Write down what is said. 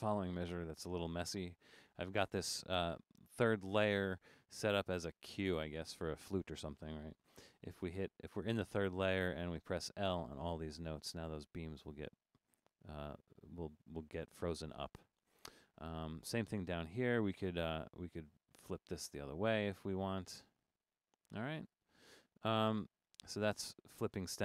following measure that's a little messy. I've got this third layer set up as a cue, I guess, for a flute or something, right? If we're in the third layer and we press L on all these notes, now those beams will get frozen up. Same thing down here. We could flip this the other way if we want. All right. So that's flipping